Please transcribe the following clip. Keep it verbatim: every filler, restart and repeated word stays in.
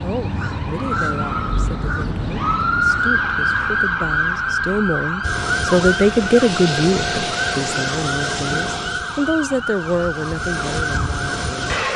Oh, how pretty they are, said the little boy, stooped his crooked bows still more, so that they could get a good view of them, these there in those days, and those that there were were nothing better than wild